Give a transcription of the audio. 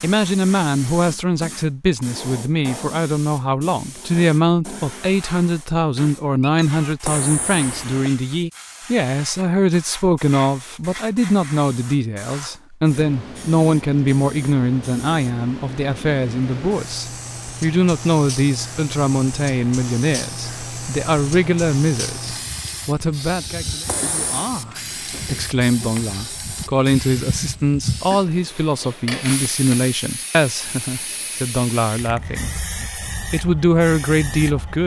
Imagine a man who has transacted business with me for I don't know how long, to the amount of 800,000 or 900,000 francs during the year. Yes, I heard it spoken of, but I did not know the details. And then, no one can be more ignorant than I am of the affairs in the Bourse. You do not know these ultramontane millionaires. They are regular misers. What a bad calculator you are! Exclaimed Danglars, calling to his assistance all his philosophy and dissimulation. Yes, said Danglars, laughing. It would do her a great deal of good.